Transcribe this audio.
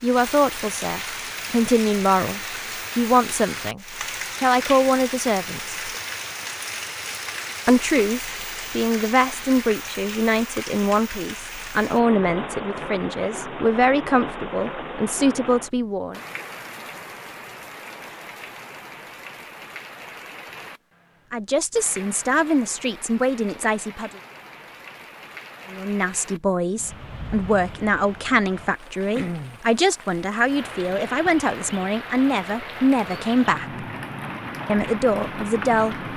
"You are thoughtful, sir," continued Morrel. "You want something. Shall I call one of the servants?" In truth, being the vest and breeches united in one piece, and ornamented with fringes, were very comfortable and suitable to be worn. "I'd just as soon starve in the streets and wade in its icy puddle. You nasty boys, and work in that old canning factory. I just wonder how you'd feel if I went out this morning and never came back." Him at the door of the dull,